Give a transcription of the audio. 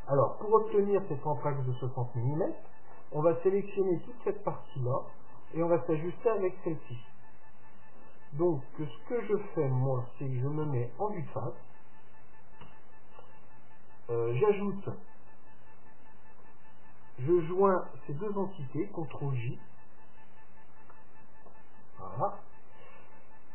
Alors, pour obtenir ces centres axes de 60 mm, on va sélectionner toute cette partie-là et on va s'ajuster avec celle-ci. Donc, ce que je fais, moi, c'est que je me mets en vue de face. Je joins ces deux entités, CTRL J. Voilà.